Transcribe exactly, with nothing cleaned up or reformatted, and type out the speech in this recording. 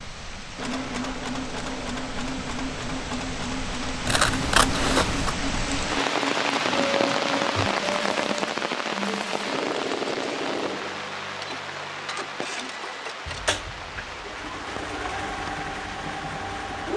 (no speech)